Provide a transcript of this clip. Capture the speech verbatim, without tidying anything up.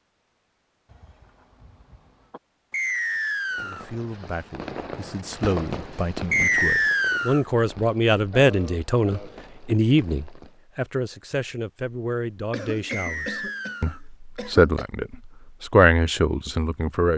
The field of battle listened slowly, biting each word. One chorus brought me out of bed in Daytona in the evening, after a succession of February dog day showers. Said Langdon, squaring his shoulders and looking ferocious.